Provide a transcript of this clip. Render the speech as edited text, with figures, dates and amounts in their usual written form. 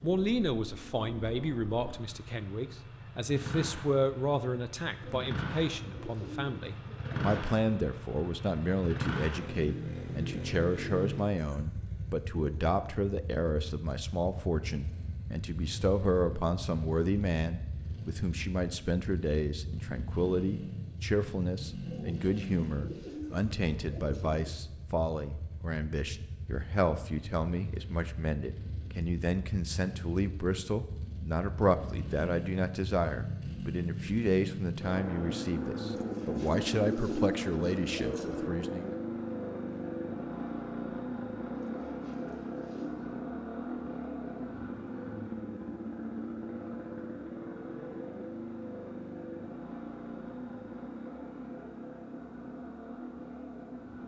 "Morlina was a fine baby," remarked Mr. Kenwigs, as if this were rather an attack by implication upon the family. My plan, therefore, was not merely to educate and to cherish her as my own, but to adopt her the heiress of my small fortune, and to bestow her upon some worthy man, with whom she might spend her days in tranquillity, cheerfulness, and good humor, untainted by vice, folly, or ambition. Your health, you tell me, is much mended. Can you then consent to leave Bristol? Not abruptly, that I do not desire, but in a few days from the time you receive this. But why should I perplex your ladyship with reasoning?